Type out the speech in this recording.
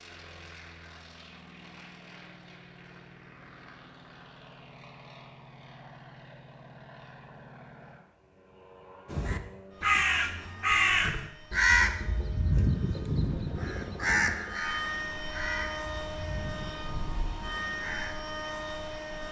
(no speech)